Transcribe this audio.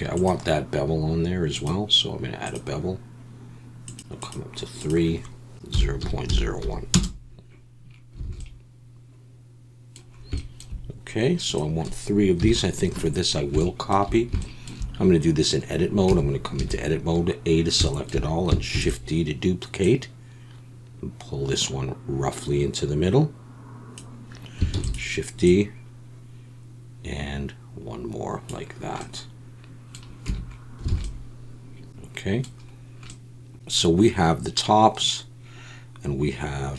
Okay, I want that bevel on there as well, so I'm going to add a bevel. I'll come up to 3, 0.01. Okay, so I want 3 of these. I think for this I will copy. I'm going to do this in edit mode. I'm going to come into edit mode, A to select it all, and Shift D to duplicate. And pull this one roughly into the middle. Shift D, and one more like that. Okay, so we have the tops and we have